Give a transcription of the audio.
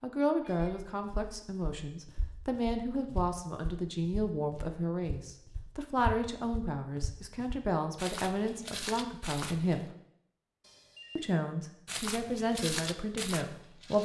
A girl regarded with complex emotions, the man who had blossomed under the genial warmth of her race. The flattery to own powers is counterbalanced by the evidence of lack of power in him. Two tones is represented by the printed note,